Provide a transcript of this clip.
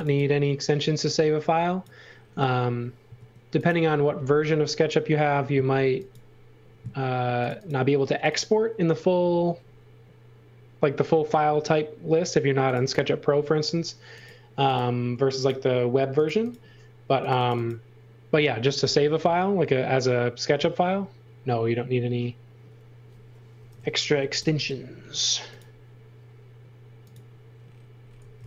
need any extensions to save a file. Depending on what version of SketchUp you have, you might not be able to export in the full, like the full file type list if you're not on SketchUp Pro, for instance, versus like the web version. But yeah, just to save a file, like as a SketchUp file, no, you don't need any extra extensions.